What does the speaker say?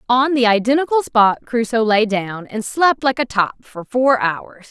On the identical spot, Crusoe lay down and slept like a top for 4 hours.